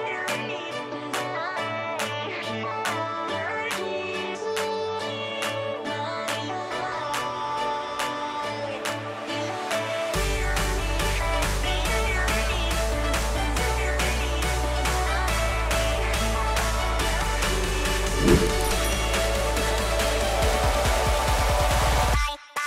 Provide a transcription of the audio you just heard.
(no speech)